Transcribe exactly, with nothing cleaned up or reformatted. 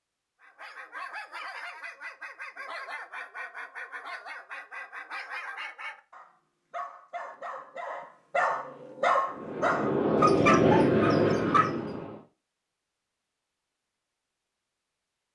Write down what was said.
(no speech)